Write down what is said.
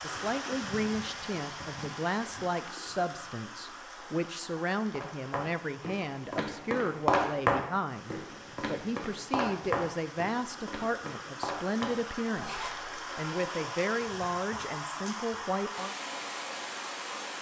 The slightly greenish tint of the glass-like substance which surrounded him on every hand obscured what lay behind, but he perceived it was a vast apartment of splendid appearance, and with a very large and simple white